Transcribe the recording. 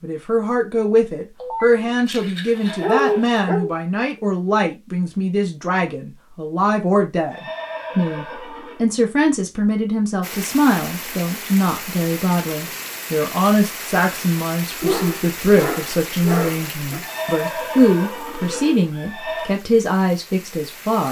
But if her heart go with it, her hand shall be given to that man who by night or light brings me this dragon, alive or dead. No. And Sir Francis permitted himself to smile, though not very broadly. Your honest Saxon minds perceive the thrift of such an arrangement. But who, perceiving it, kept his eyes fixed as far